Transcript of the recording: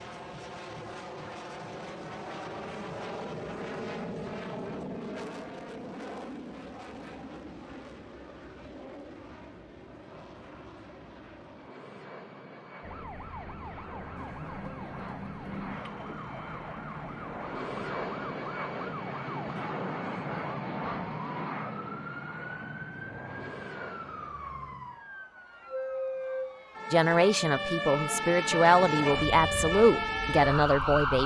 Generation of people whose spirituality will be absolute. Get another boy baby.